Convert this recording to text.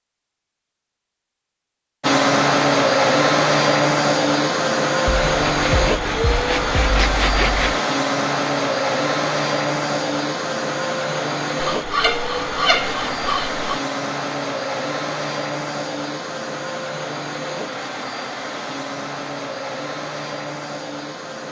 (no speech)